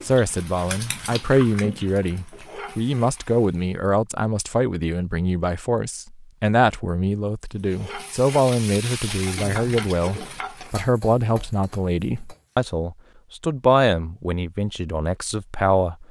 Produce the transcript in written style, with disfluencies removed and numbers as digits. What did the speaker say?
Sir, said Balin, I pray you make you ready, for ye must go with me, or else I must fight with you and bring you by force, and that were me loath to do. So Balin made her to breathe by her good will, but her blood helped not the lady. Lytle stood by him when he ventured on acts of power,